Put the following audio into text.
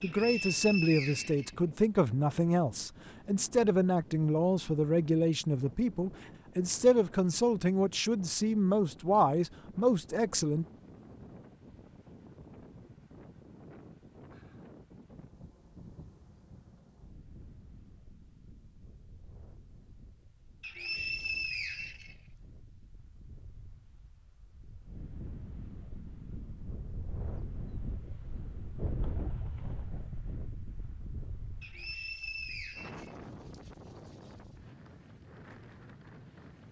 The great assembly of the states could think of nothing else. Instead of enacting laws for the regulation of the people, instead of consulting what should seem most wise, most excellent,